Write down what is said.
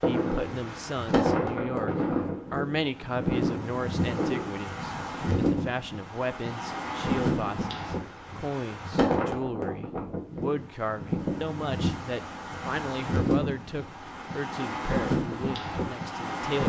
T. Putnam's Sons, New York, are many copies of Norse antiquities, in the fashion of weapons, shield bosses, coins, jewelry, wood carving, so much that finally her mother took her to the parrot who lived next to the tailor